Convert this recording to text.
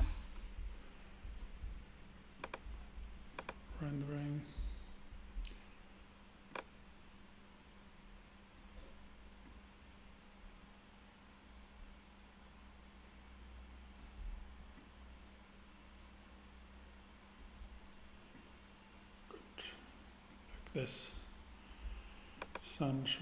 rendering. Good, like this. Sunshine.